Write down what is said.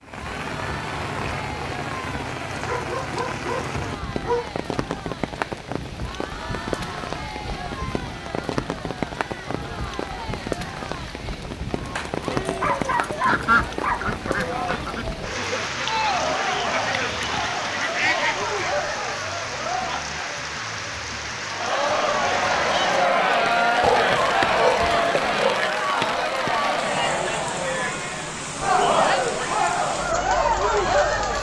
(no speech)